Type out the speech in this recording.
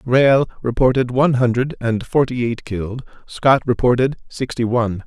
Rael reported 148 killed, Scott reported 61.